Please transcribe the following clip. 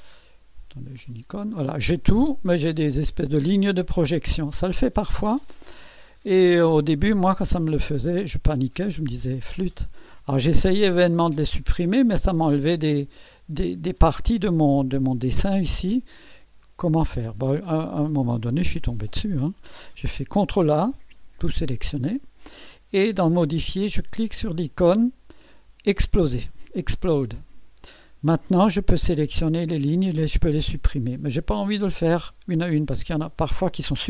Attendez, j'ai une icône. Voilà, j'ai tout, mais j'ai des espèces de lignes de projection. Ça le fait parfois. Et au début, moi, quand ça me le faisait, je paniquais, je me disais, flûte. Alors j'essayais vainement de les supprimer, mais ça m'enlevait des parties de mon dessin ici. Comment faire? Bon, à un moment donné, je suis tombé dessus. Hein. J'ai fait CTRL-A, tout sélectionner. Et dans modifier, je clique sur l'icône exploser, explode. Maintenant, je peux sélectionner les lignes et je peux les supprimer. Mais je n'ai pas envie de le faire une à une parce qu'il y en a parfois qui sont